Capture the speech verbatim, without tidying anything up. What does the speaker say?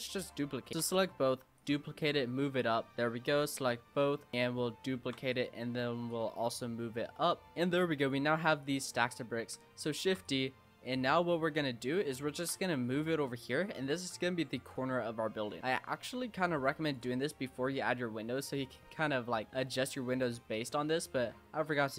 just duplicate. So select both, duplicate it, move it up. There we go. Select both and we'll duplicate it, and then we'll also move it up. And there we go. We now have these stacks of bricks. So Shift D. And now what we're going to do is we're just going to move it over here, and this is going to be the corner of our building. I actually kind of recommend doing this before you add your windows, so you can kind of like adjust your windows based on this, but I forgot to